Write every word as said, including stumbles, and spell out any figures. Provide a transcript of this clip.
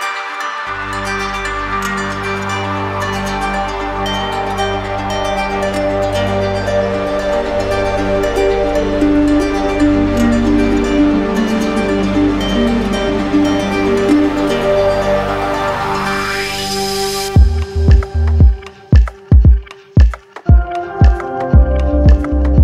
(no speech)